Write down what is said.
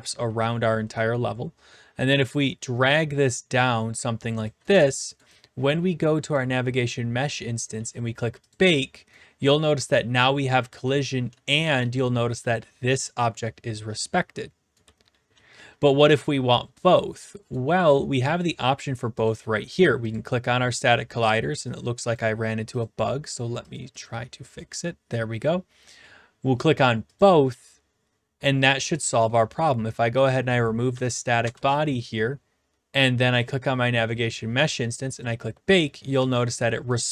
around our entire level. And then if we drag this down something like this, when we go to our navigation mesh instance and we click bake, you'll notice that now we have collision, and you'll notice that this object is respected. But what if we want both? Well, we have the option for both right here. We can click on our static colliders, and it looks like I ran into a bug. So let me try to fix it. There we go. We'll click on both, and that should solve our problem. If I go ahead and I remove this static body here, and then I click on my navigation mesh instance and I click bake, you'll notice that it